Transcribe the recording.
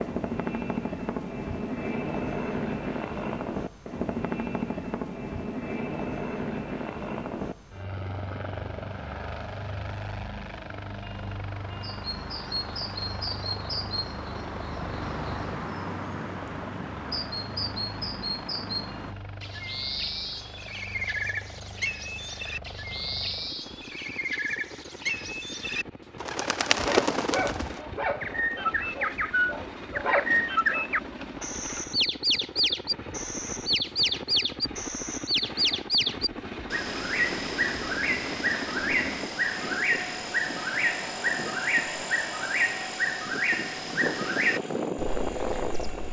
(no speech)